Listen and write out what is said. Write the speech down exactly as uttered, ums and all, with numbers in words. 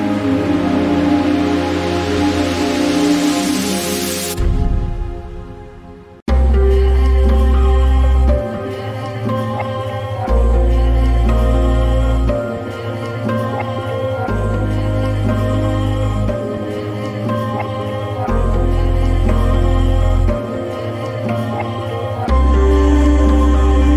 (no speech)